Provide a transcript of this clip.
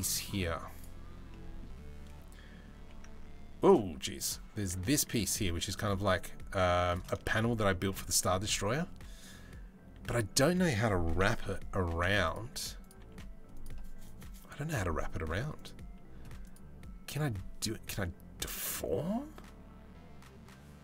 here. Oh, geez. There's this piece here, which is kind of like a panel that I built for the Star Destroyer. But I don't know how to wrap it around. I don't know how to wrap it around. Can I do it? Can I deform?